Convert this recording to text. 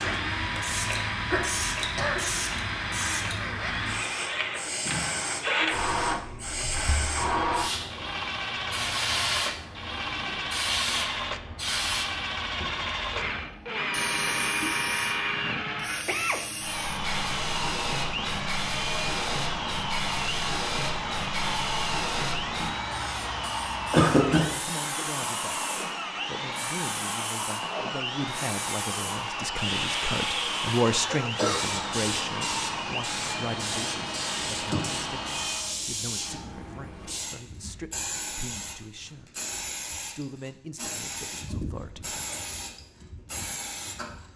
Discarded his coat and wore a string jacket and grey shirt, white riding boots, and a He had no insignia of rank, not even stripped pinned to his shirt. Still, the man instantly accepted his authority.